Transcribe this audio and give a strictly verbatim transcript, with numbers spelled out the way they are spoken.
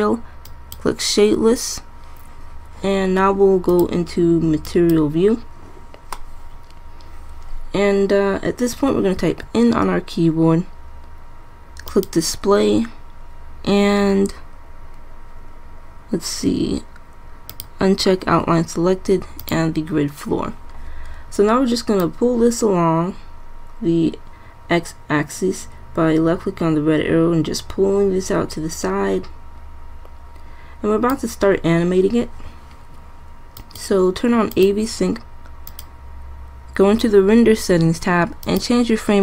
click shadeless, and now we'll go into material view. And uh, at this point we're going to type in on our keyboard, click display, and let's see, uncheck outline selected and the grid floor. So now we're just going to pull this along the x-axis by left clicking on the red arrow and just pulling this out to the side. And we're about to start animating it. So turn on A V Sync, go into the render settings tab and change your frame